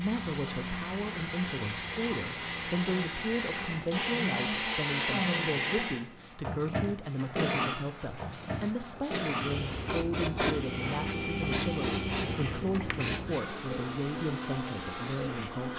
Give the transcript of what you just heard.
Never was her power and influence greater than during the period of conventual life extending from Lord Whitby to Gertrude and the Matildas of Helfta, and especially during the golden period of monasticism and chivalry, when cloister and court were the radiant centers of learning and culture.